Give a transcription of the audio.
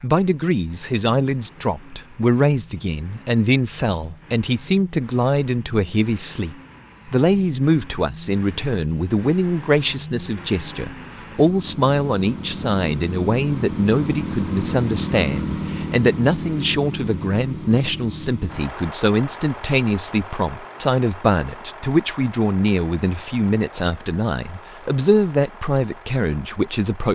By degrees his eyelids dropped, were raised again, and then fell, and he seemed to glide into a heavy sleep. The ladies moved to us in return with a winning graciousness of gesture, all smile on each side in a way that nobody could misunderstand, and that nothing short of a grand national sympathy could so instantaneously prompt. Side of Barnet, to which we draw near within a few minutes after 9, observe that private carriage which is approaching.